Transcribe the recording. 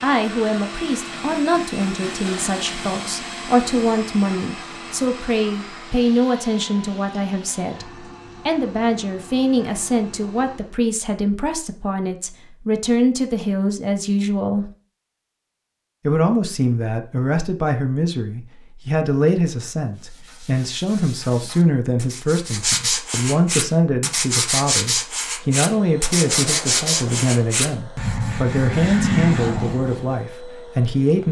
I, who am a priest, ought not to entertain such thoughts or to want money. So pray, pay no attention to what I have said." And the badger, feigning assent to what the priest had impressed upon it, returned to the hills as usual. It would almost seem that, arrested by her misery, he had delayed his ascent, and shown himself sooner than his first intent. When once ascended to the Father, he not only appeared to his disciples again and again, but their hands handled the word of life, and he ate